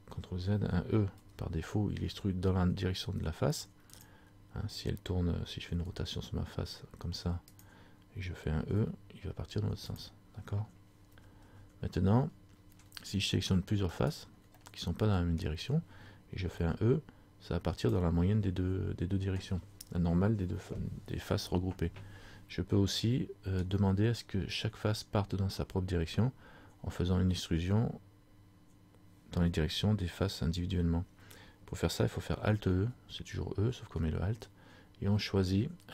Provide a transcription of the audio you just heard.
CTRL Z, un E par défaut il extrude dans la direction de la face. Hein, si elle tourne, si je fais une rotation sur ma face comme ça et que je fais un E, il va partir dans l'autre sens. D'accord. Maintenant, si je sélectionne plusieurs faces qui ne sont pas dans la même direction et je fais un E, ça va partir dans la moyenne des deux directions, la normale des faces regroupées. Je peux aussi demander à ce que chaque face parte dans sa propre direction en faisant une extrusion dans les directions des faces individuellement. Pour faire ça, il faut faire Alt E, c'est toujours E, sauf qu'on met le Alt, et on choisit